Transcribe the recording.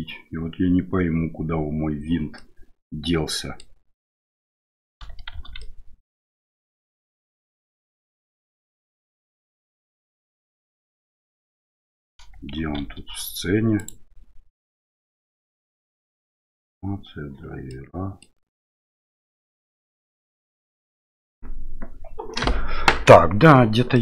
И вот я не пойму, куда мой винт делся. Где он тут в сцене? Драйвера. Так, да, где-то